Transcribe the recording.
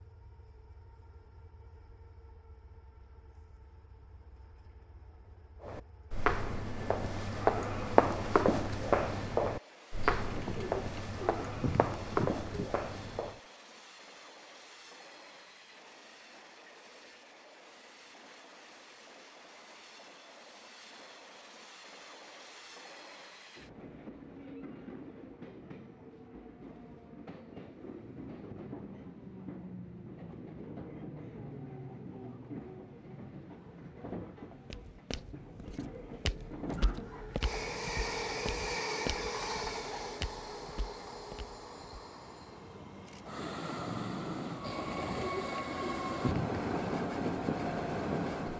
(no speech)